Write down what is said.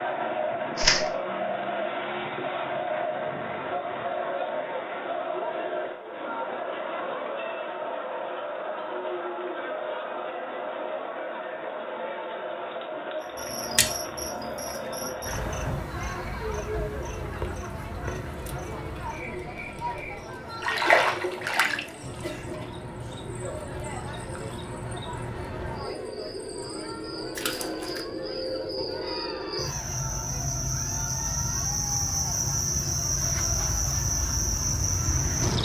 (no speech)